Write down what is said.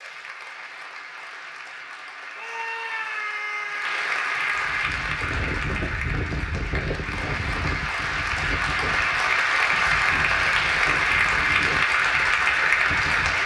(no speech)